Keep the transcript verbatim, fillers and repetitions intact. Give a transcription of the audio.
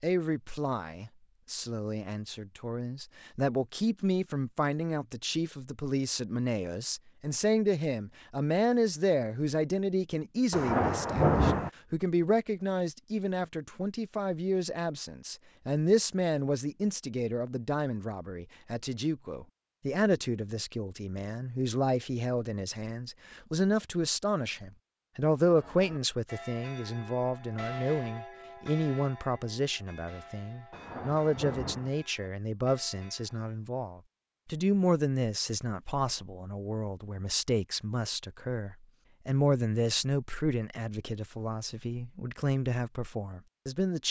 "A reply," slowly answered Torres, "that will keep me from finding out the chief of the police at Manaos and saying to him, 'A man is there whose identity can easily be established, who can be recognized even after twenty-five years' absence, and this man was the instigator of the diamond robbery at Tijuco.'" The attitude of this guilty man, whose life he held in his hands, was enough to astonish him. And although acquaintance with the thing is involved in our knowing any one proposition about a thing, knowledge of its nature in the above sense is not involved. To do more than this is not possible in a world where mistakes must occur, and more than this no prudent advocate of philosophy would claim to have performed. It has been the